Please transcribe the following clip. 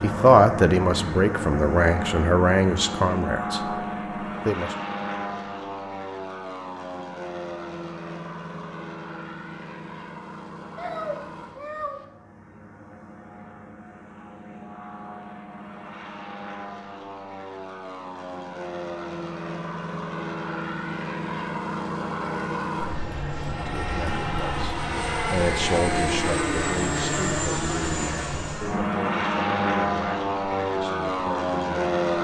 He thought that he must break from the ranks and harangue his comrades. They must... And soldiers struck the great street.